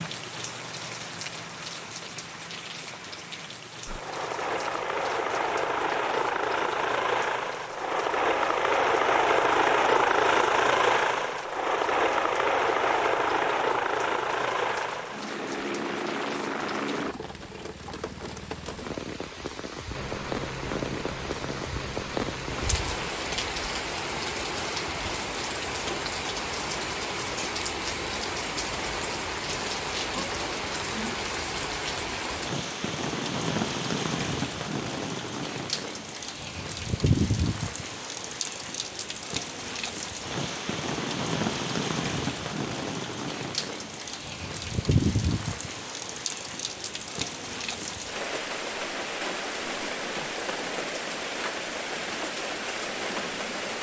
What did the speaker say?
(no speech)